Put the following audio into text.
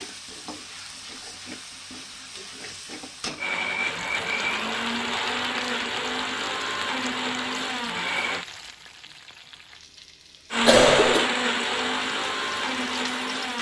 (no speech)